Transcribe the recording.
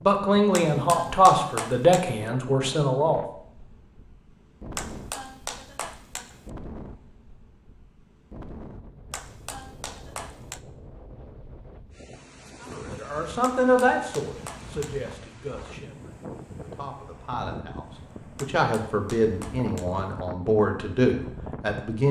Buck Langley and Hawk Tosford, the deckhands, were sent aloft. Or something of that sort, suggested Gus Shepard. The top of the pilot house, which I had forbidden anyone on board to do. At the beginning